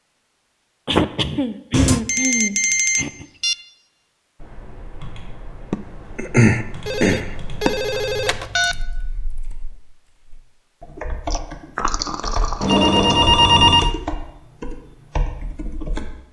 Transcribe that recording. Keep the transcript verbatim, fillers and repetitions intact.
(no speech)